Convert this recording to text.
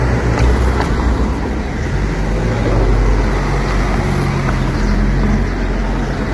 (no speech)